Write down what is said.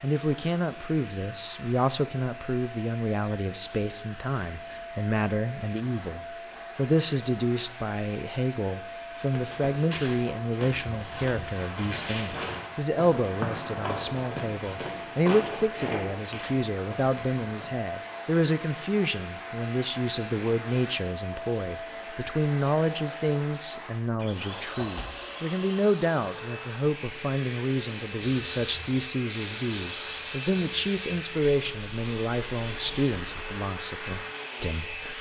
And if we cannot prove this, we also cannot prove the unreality of space and time, and matter and the evil. For this is deduced by Hegel from the fragmentary and relational character of these things. His elbow rested on a small table, and he looked fixedly at his accuser without bending his head. There is a confusion, when this use of the word nature is employed, between knowledge of things and knowledge of truths. There can be no doubt that the hope of finding reason to believe such theses as these has been the chief inspiration of many lifelong students of philosophy.